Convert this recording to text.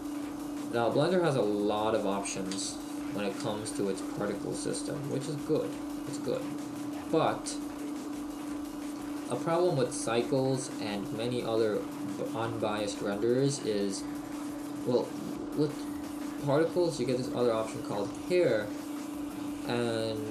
Now, Blender has a lot of options when it comes to its particle system, which is good. It's good. But a problem with Cycles and many other unbiased renderers is, well, with particles you get this other option called hair, and